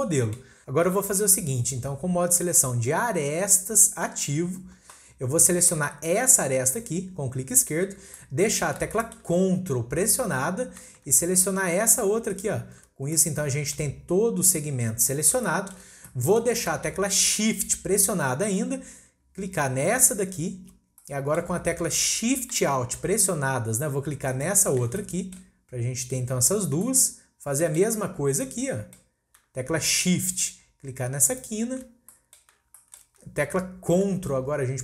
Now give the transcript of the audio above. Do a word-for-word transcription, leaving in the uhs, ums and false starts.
modelo. Agora eu vou fazer o seguinte, então com o modo de seleção de arestas ativo, eu vou selecionar essa aresta aqui com o clique esquerdo, deixar a tecla Ctrl pressionada e selecionar essa outra aqui, ó. Com isso, então, a gente tem todo o segmento selecionado. Vou deixar a tecla Shift pressionada ainda, clicar nessa daqui e agora com a tecla Shift Alt pressionadas, né? Vou clicar nessa outra aqui, para a gente ter então essas duas. Fazer a mesma coisa aqui, ó. Tecla Shift, clicar nessa quina. Tecla Ctrl, agora a gente